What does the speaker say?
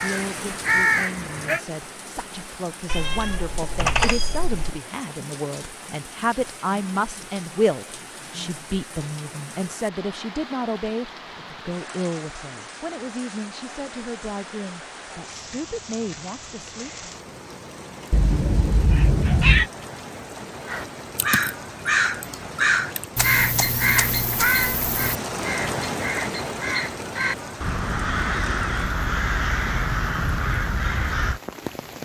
He said, "Such a cloak is a wonderful thing. It is seldom to be had in the world, and have it I must and will." She beat the maiden, and said that if she did not obey, it would go ill with her. When it was evening, she said to her bridegroom, "That stupid maid wants to sleep."